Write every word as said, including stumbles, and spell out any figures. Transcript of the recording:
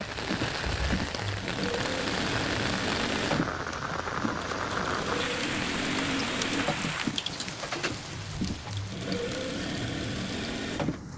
(no speech)